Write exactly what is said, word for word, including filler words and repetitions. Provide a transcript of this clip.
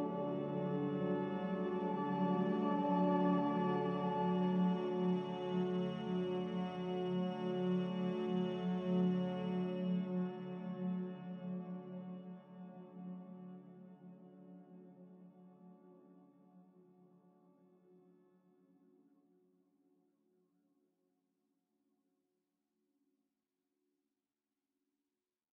(no speech)